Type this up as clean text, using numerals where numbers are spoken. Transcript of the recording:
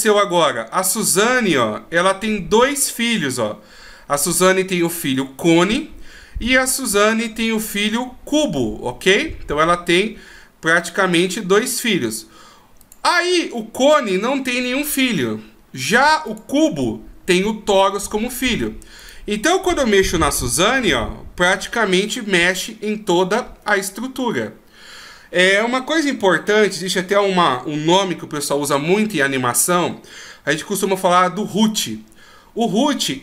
agora? A Suzane, ó, ela tem 2 filhos, ó. A Suzane tem o filho Cone e a Suzane tem o filho Cubo, ok? Então ela tem praticamente 2 filhos. Aí o Cone não tem nenhum filho. Já o Cubo tem o Taurus como filho. Então quando eu mexo na Suzane, ó, praticamente mexe em toda a estrutura. É uma coisa importante, existe até um nome que o pessoal usa muito em animação, a gente costuma falar do root. O root,